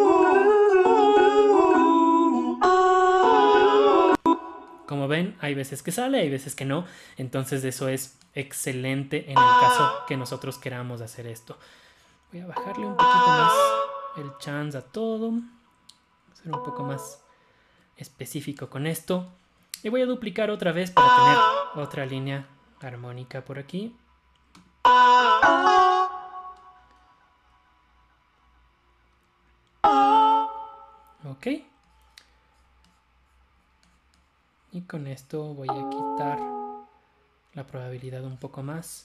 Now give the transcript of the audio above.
Como ven, hay veces que sale, hay veces que no. Entonces eso es excelente en el caso que nosotros queramos hacer esto. Voy a bajarle un poquito más el chance a todo. Ser un poco más específico con esto. Y voy a duplicar otra vez para tener otra línea armónica por aquí. Ok. Y con esto voy a quitar la probabilidad un poco más.